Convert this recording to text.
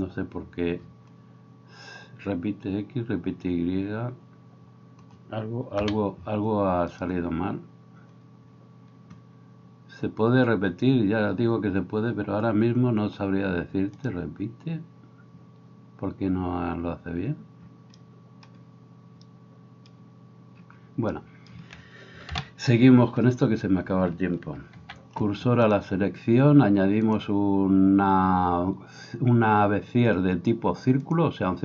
No sé por qué repite X, repite Y. Algo ha salido mal. Se puede repetir, ya digo que se puede, pero ahora mismo no sabría decirte, repite. ¿Por qué no lo hace bien? Bueno, seguimos con esto que se me acaba el tiempo. Cursor a la selección, añadimos una bezier de tipo círculo, o sea, un